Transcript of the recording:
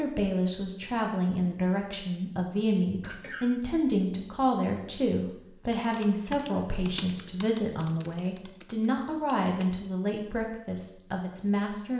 Baylis was travelling in the direction of Viamede, intending to call there too, but having several patients to visit on the way, did not arrive until the late breakfast of its master